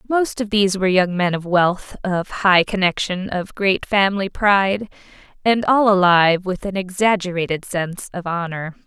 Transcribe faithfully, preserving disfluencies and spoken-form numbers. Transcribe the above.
Most of these were young men of wealth, of high connection, of great family pride, and all alive with an exaggerated sense of honor.